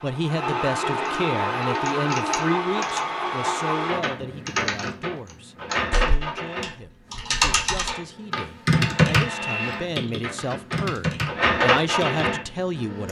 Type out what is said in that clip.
But he had the best of care, and at the end of 3 weeks, was so well that he could go outdoors. Soon joined him, and did just as he did. By this time, the band made itself heard, and I shall have to tell you what